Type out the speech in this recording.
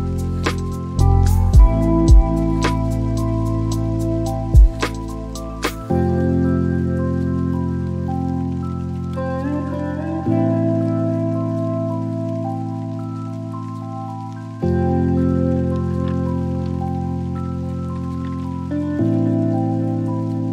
(no speech)